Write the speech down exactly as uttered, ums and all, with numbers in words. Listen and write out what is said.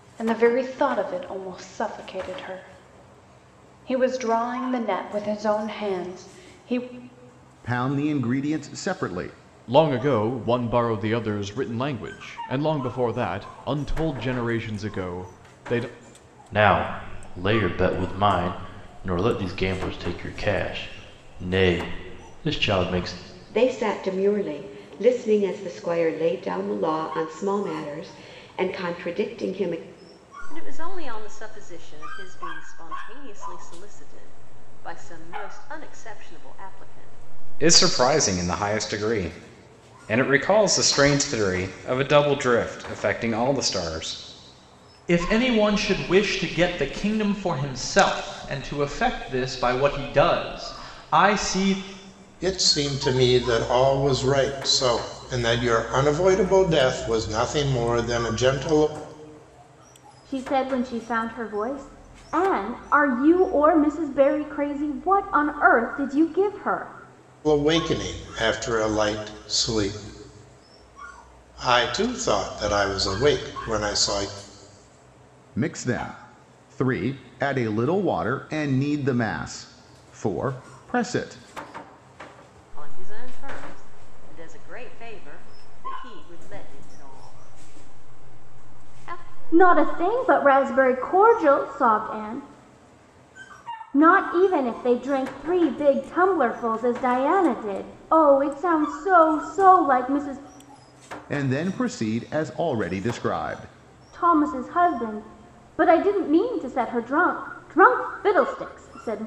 and the very thought of it almost suffocated her. He was drawing the net with his own hands. He... Pound the ingredients separately. Long ago, one borrowed the other's written language, and long before that, untold generations ago, they'd... Now, lay your bet with mine, nor let these gamblers take your cash. Nay, this child makes... They sat demurely, listening as the squire laid down the law on small matters, and contradicting him. And it was only on the supposition of his being spontaneously solicited by some most unexceptionable applicant. Is surprising in the highest degree, and it recalls the strange theory of a double drift affecting all the stars. If anyone should wish to get the kingdom for himself, and to effect this by what he does, I see... It seemed to me that all was right, so, and that your unavoidable death was nothing more than a gentle... She said when she found her voice. Anne, are you or Missus Barry crazy? What on earth did you give her? Awakening after a light sleep. I too thought that I was awake when I saw you. Mix them. Three, add a little water and knead the mass. Four, press it. On his own terms, and as a great favor, that he would let it all. Not a thing but raspberry cordial, sobbed Anne. Not even if they drank three big tumblerfuls as Diana did. Oh, it sounds so, so like Missus And then proceed as already described. Thomas's husband. But I didn't mean to set her drunk. Drunk fiddlesticks, said